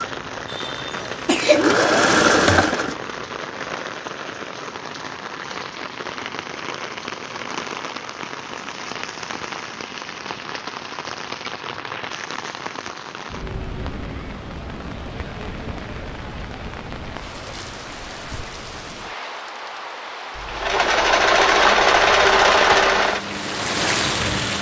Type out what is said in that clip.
(no speech)